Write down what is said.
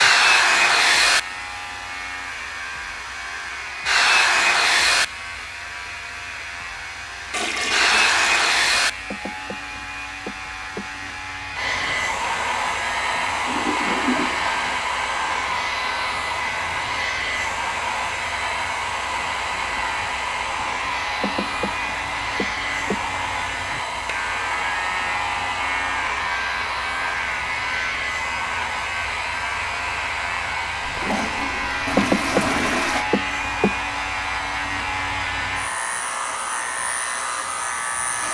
(no speech)